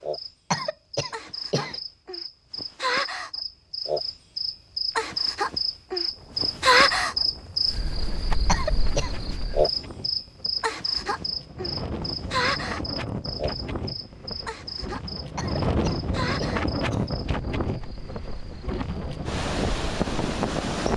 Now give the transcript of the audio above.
(no speech)